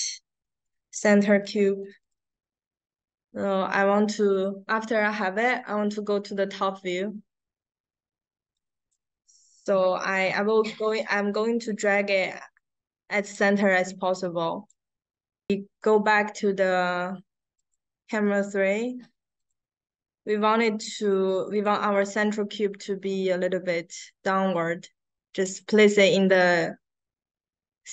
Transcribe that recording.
center cube. So I want to, after I have it, I want to go to the top view. So I'm going to drag it as center as possible. We go back to the camera 3. We want our central cube to be a little bit downward. Just place it in the